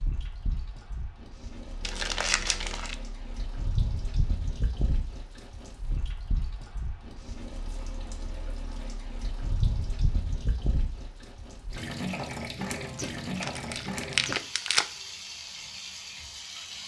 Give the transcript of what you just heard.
(no speech)